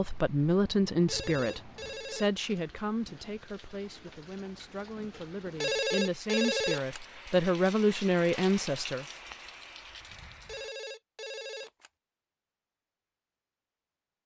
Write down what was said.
but militant in spirit, said she had come to take her place with the women struggling for liberty in the same spirit that her revolutionary ancestor